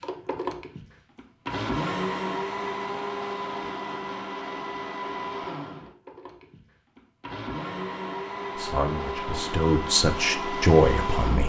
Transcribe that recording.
Sun which bestowed such joy upon me.